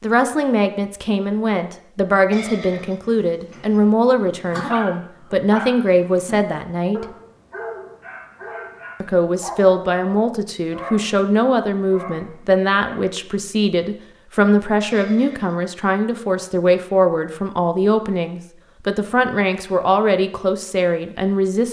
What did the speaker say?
The wrestling magnates came and went, the bargains had been concluded, and Romola returned home, but nothing grave was said that night. Africa was filled by a multitude who showed no other movement than that which proceeded from the pressure of newcomers trying to force their way forward from all the openings. But the front ranks were already close serried and resisted